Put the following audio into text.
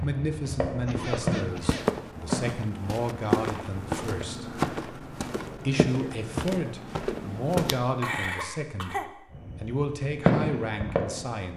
Magnificent manifestos, the second more guarded than the first. Issue a third, more guarded than the second, and you will take high rank in science.